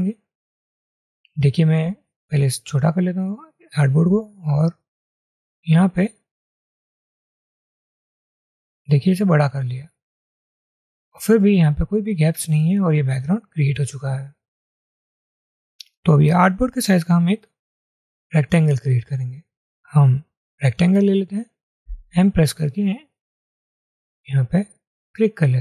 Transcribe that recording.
देखिए मैं पहले छोटा कर लेता हूँ आर्टबोर्ड को, और यहाँ पे देखिए इसे बड़ा कर लिया। फिर भी यहाँ पे कोई भी गैप्स नहीं है और ये बैकग्राउंड क्रिएट हो चुका है। तो अभी आर्टबोर्ड के साइज का हम एक रेक्टेंगल क्रिएट करेंगे। हम रेक्टेंगल ले लेते हैं, एम प्रेस करके यहाँ पे क्लिक कर लेते हैं।